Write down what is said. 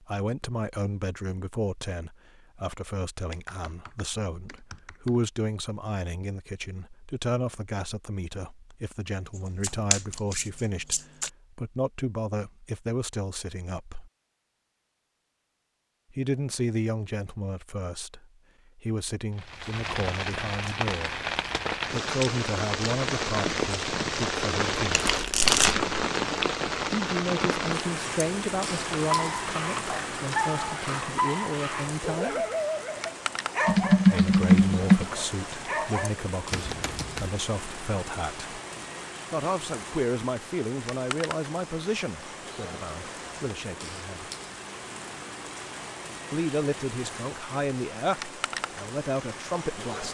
I went to my own bedroom before 10, after first telling Anne, the servant, who was doing some ironing in the kitchen, to turn off the gas at the meter if the gentleman retired before she finished, but not to bother if they were still sitting up. He didn't see the young gentleman at first. He was sitting in the corner behind the door, but told me to have one of the carpenters to cover the Did you notice anything strange about Mr. Ronald's conduct when first he came to the inn, or at any time? In a grey Norfolk suit, with knickerbockers, and a soft felt hat. Not half so queer as my feelings when I realised my position, said the Baron, with a shake of his head. Bleeder lifted his trunk high in the air and let out a trumpet blast.